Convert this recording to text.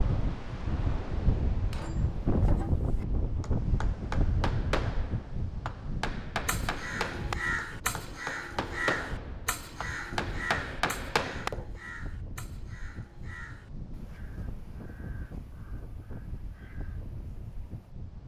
(no speech)